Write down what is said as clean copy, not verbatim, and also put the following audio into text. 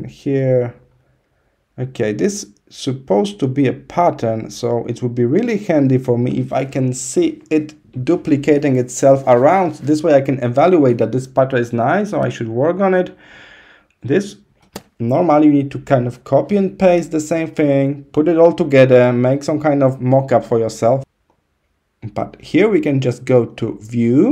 here. Okay, this is supposed to be a pattern, so it would be really handy for me if I can see it duplicating itself around. This way I can evaluate that this pattern is nice, or I should work on it. This normally you need to kind of copy and paste the same thing, put it all together, make some kind of mock-up for yourself. But here we can just go to View,